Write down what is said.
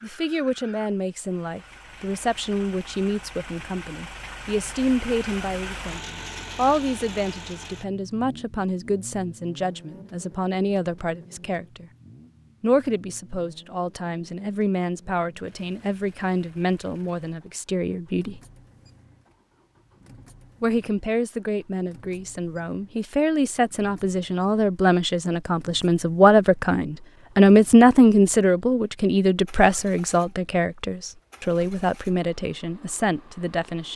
The figure which a man makes in life, the reception which he meets with in company, the esteem paid him by his acquaintance, all these advantages depend as much upon his good sense and judgment as upon any other part of his character. Nor could it be supposed at all times in every man's power to attain every kind of mental more than of exterior beauty. Where he compares the great men of Greece and Rome, he fairly sets in opposition all their blemishes and accomplishments of whatever kind, and omits nothing considerable which can either depress or exalt their characters, naturally, without premeditation, assent to the definition